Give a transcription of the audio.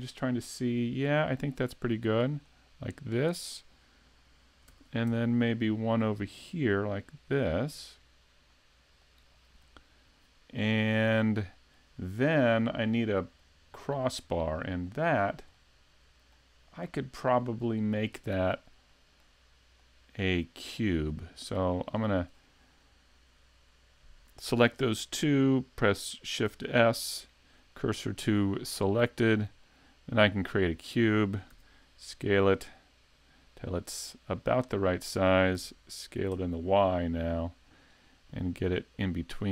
Just trying to see, yeah, I think that's pretty good. Like this. And then maybe one over here like this. And then I need a crossbar, and that I could probably make that a cube. So I'm going to select those two, press Shift S, cursor to selected, and I can create a cube, scale it till it's about the right size, scale it in the Y now, and get it in between